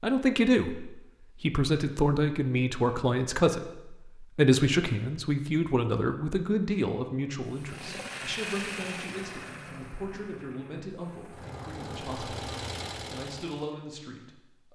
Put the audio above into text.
I don't think you do. He presented Thorndyke and me to our client's cousin, and as we shook hands, we viewed one another with a good deal of mutual interest. I should have recognized you instantly from the portrait of your lamented uncle in Greenwich Hospital, and I stood alone in the street,